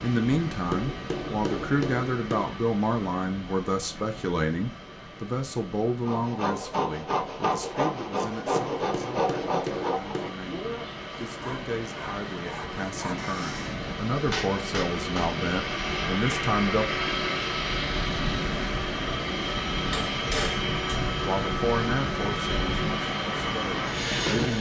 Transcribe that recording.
In the meantime, while the crew gathered about Bill Marline were thus speculating, the vessel bowled along gracefully, with a speed that was in itself exhilarating. Who still gazed idly at the passing current. Another foresail was now bent, and this time while the fore and aft foresail was much more slowed, leaving